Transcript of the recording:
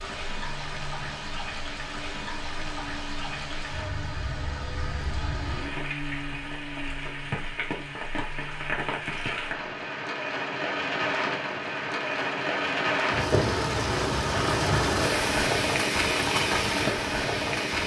(no speech)